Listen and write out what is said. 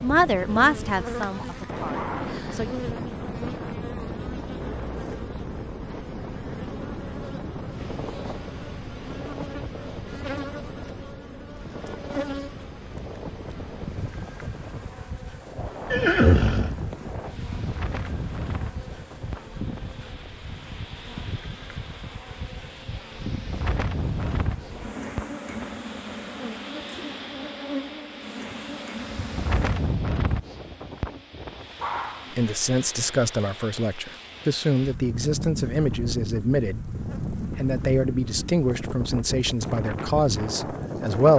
Mother must have some of the part. So in the sense discussed in our first lecture, assume that the existence of images is admitted, and that they are to be distinguished from sensations by their causes, as well